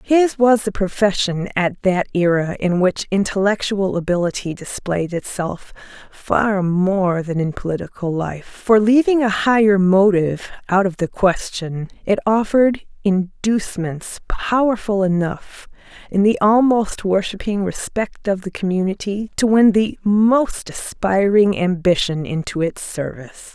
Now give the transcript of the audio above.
His was the profession at that era in which intellectual ability displayed itself far more than in political life. For leaving a higher motive out of the question, it offered inducements powerful enough in the almost worshipping respect of the community to win the most aspiring ambition into its service.